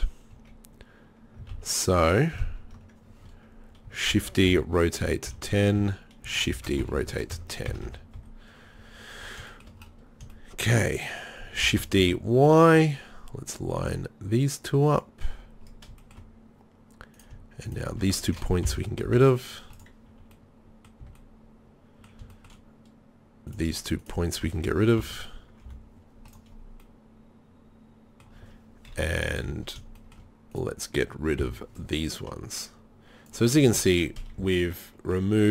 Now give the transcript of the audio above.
So Shifty rotate 10, Shifty rotate 10. Okay, Shifty Y, let's line these two up. And now these 2 points we can get rid of. These 2 points we can get rid of. And let's get rid of these ones. So as you can see, we've removed